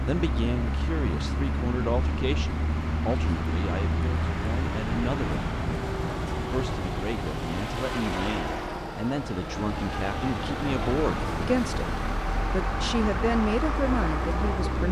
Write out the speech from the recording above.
Then began a curious three-cornered altercation. Alternately, I appealed to one and another of them. First to the great man to let me land, and then to the drunken captain to keep me aboard. Against her. But she had then made up her mind that he was